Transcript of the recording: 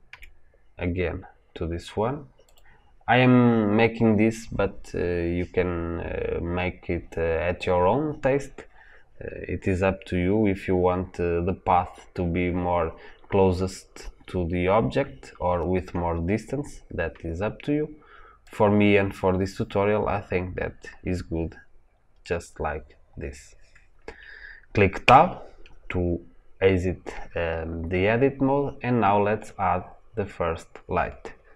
again to this one. I am making this, but you can make it at your own taste. It is up to you if you want the path to be more closest to the object or with more distance. That is up to you. For me and for this tutorial, I think that is good, just like this. Click Tab to exit the edit mode, and now let's add the first light.